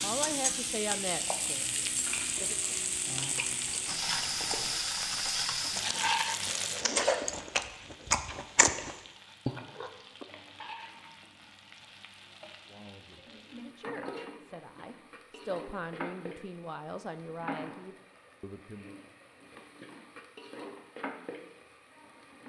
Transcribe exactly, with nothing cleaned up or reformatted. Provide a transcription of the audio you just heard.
All I have to say on that, sure, said I, still pondering between whiles on Uriah Heep.